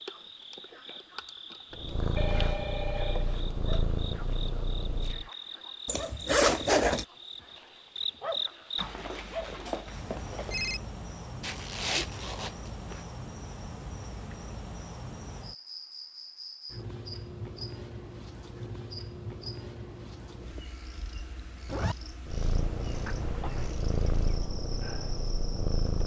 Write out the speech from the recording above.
(no speech)